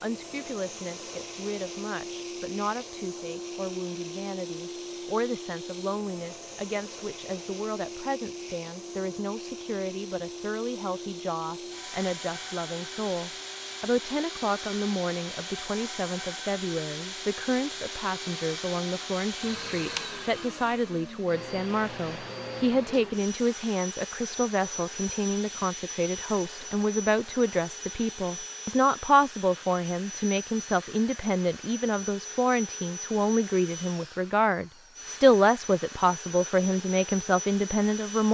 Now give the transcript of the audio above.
Unscrupulousness gets rid of much, but not of toothache or wounded vanity, or the sense of loneliness, against which, as the world at present stands, there is no security but a thoroughly healthy jaw and a just loving soul. About 10 o'clock on the morning of the 27th of February, the currents of passengers along the Florentine streets set decidedly towards San Marco. He had taken into his hands a crystal vessel containing the consecrated host, and was about to address the people. It was not possible for him to make himself independent even of those Florentines who only greeted him with regard. Still less was it possible for him to make himself independent of remorse.